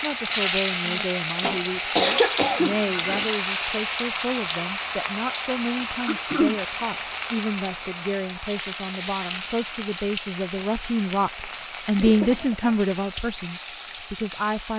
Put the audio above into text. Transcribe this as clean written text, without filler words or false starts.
Not the Sorbonne Museum I do weep. Nay, rather is this place so full of them, that not so many tongues today are taught. Even thus did Gurion place us on the bottom, close to the bases of the rough-hewn rock, and being disencumbered of our persons, because I find